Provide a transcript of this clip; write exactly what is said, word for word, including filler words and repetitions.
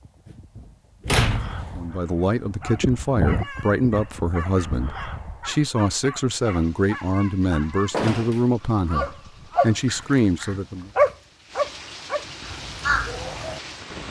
By the light of the kitchen fire, brightened up for her husband, she saw six or seven great armed men burst into the room upon her, and she screamed so that the...